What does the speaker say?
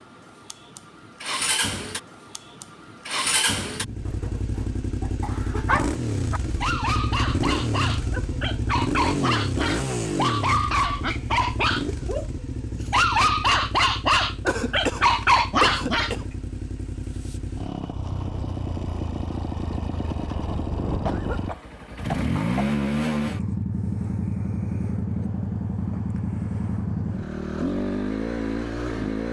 (no speech)